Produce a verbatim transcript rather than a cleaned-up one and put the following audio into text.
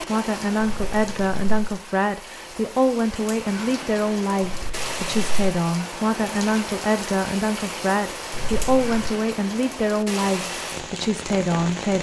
Mother and Uncle Edgar and Uncle Fred, they all went away and lived their own lives, but she stayed on. Mother and Uncle Edgar and Uncle Fred, they all went away and lived their own lives, but she stayed on. Stayed